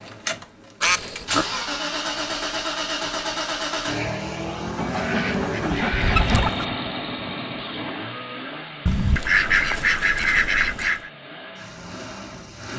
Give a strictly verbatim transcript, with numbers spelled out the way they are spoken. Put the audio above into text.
(no speech)